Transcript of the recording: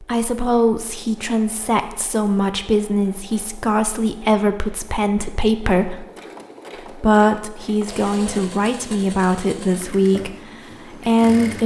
I suppose he transacts so much business he scarcely ever puts pen to paper. But he's going to write me about it this week, and